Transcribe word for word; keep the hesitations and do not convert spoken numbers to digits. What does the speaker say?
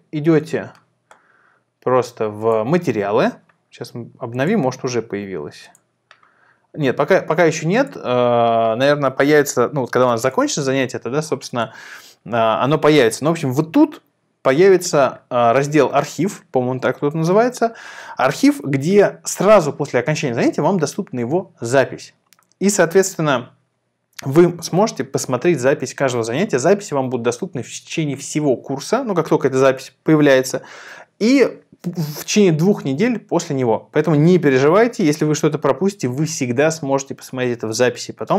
идете просто в материалы. Сейчас мы обновим, может, уже появилось. Нет, пока, пока еще нет. Наверное, появится, ну, когда у нас закончится занятие, тогда, собственно, оно появится. Но, в общем, вот тут появится раздел «Архив», по-моему, так тут называется. Архив, где сразу после окончания занятия вам доступна его запись. И, соответственно, вы сможете посмотреть запись каждого занятия. Записи вам будут доступны в течение всего курса, ну, как только эта запись появляется, и в течение двух недель после него. Поэтому не переживайте, если вы что-то пропустите, вы всегда сможете посмотреть это в записи потом.